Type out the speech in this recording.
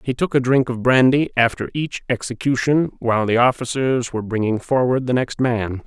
He took a drink of brandy after each execution while the officers were bringing forward the next man.